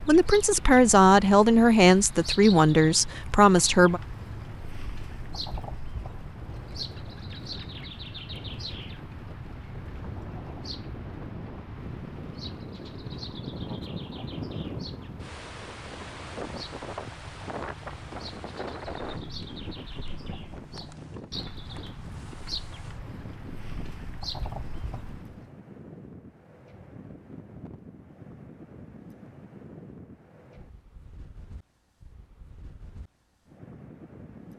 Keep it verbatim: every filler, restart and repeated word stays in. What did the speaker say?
When the Princess Parizade held in her hands the three wonders promised her